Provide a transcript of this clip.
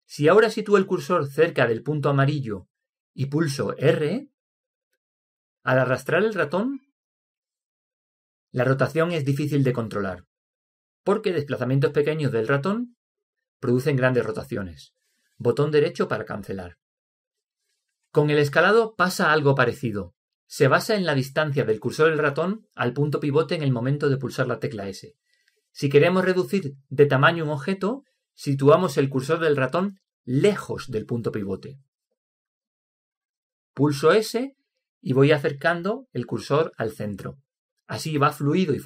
Si ahora sitúo el cursor cerca del punto amarillo y pulso R, al arrastrar el ratón, la rotación es difícil de controlar, porque desplazamientos pequeños del ratón producen grandes rotaciones. Botón derecho para cancelar. Con el escalado pasa algo parecido. Se basa en la distancia del cursor del ratón al punto pivote en el momento de pulsar la tecla S. Si queremos reducir de tamaño un objeto, situamos el cursor del ratón lejos del punto pivote. Pulso S y voy acercando el cursor al centro. Así va fluido y